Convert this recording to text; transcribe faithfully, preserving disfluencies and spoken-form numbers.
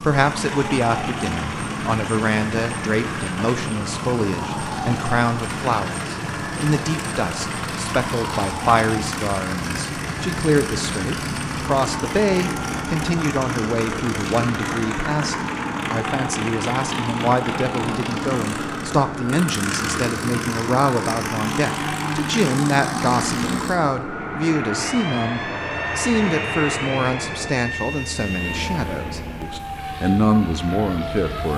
Perhaps it would be after dinner, on a veranda draped in motionless foliage and crowned with flowers. In the deep dusk, speckled by fiery scars, she cleared the strait, crossed the bay, continued on her way through the one-degree passage. I fancy he was asking him why the devil he didn't go and stop the engines instead of making a row about it on deck. To Jim, that gossiping crowd, viewed as seamen, seemed at first more unsubstantial than so many shadows. And none was more unfit for